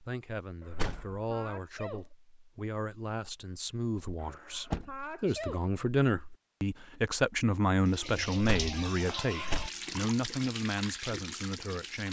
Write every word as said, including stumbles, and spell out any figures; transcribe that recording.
Thank heaven that after all our trouble, we are at last in smooth waters. There's the gong for dinner. The exception of my own especial maid, Maria Tate, know nothing of the man's presence in the turret chamber.